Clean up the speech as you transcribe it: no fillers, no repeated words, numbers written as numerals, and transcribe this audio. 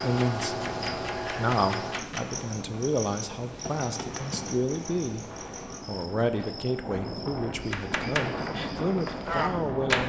And now I began to realize how vast it must really be. Already the gateway through which we had come glimmered far away